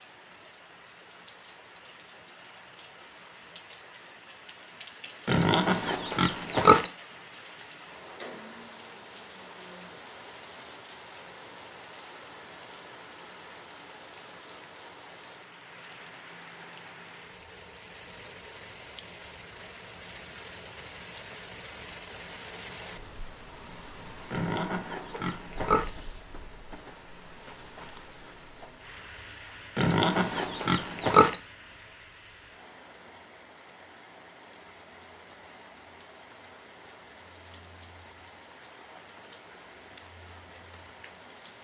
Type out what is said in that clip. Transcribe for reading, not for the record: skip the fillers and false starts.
(no speech)